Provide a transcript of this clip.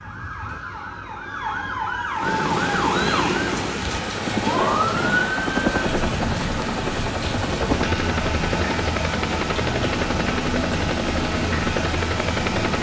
(no speech)